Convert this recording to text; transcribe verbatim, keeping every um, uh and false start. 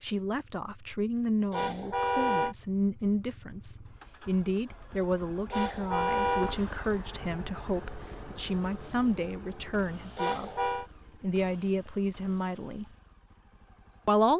She left off treating the gnome with coldness and indifference; indeed there was a look in her eyes which encouraged him to hope that she might some day return his love, and the idea pleased him mightily. While all